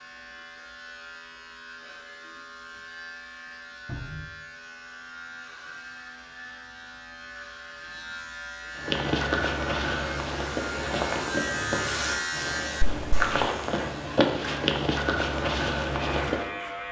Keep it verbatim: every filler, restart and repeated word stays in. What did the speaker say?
(no speech)